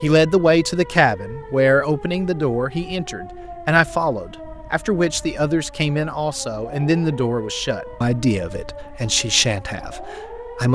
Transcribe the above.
He led the way to the cabin, where, opening the door, he entered, and I followed, after which the others came in also, and then the door was shut. Idea of it, and she shan't have.